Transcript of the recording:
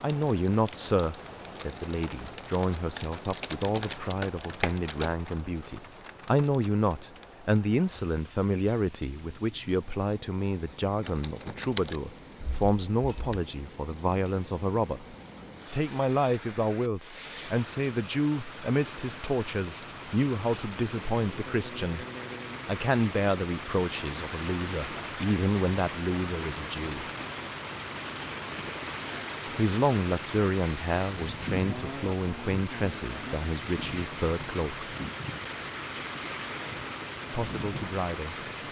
"I know you not, sir," said the lady, drawing herself up with all the pride of offended rank and beauty. "I know you not, and the insolent familiarity with which you apply to me the jargon of a troubadour forms no apology for the violence of a robber." "Take my life if thou wilt, and say the Jew, amidst his tortures, knew how to disappoint the Christian." "I can bear the reproaches of a loser, even when that loser is a Jew." His long, luxuriant hair was trained to flow in quaint tresses down his richly furred cloak. "Possible to bridle.